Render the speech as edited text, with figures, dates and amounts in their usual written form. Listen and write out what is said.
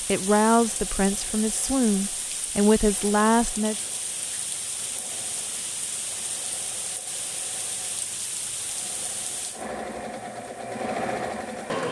It roused the prince from his swoon, and with his last measure